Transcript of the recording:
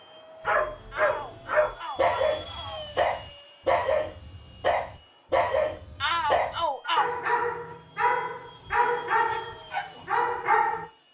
Ow! Oh! Ow!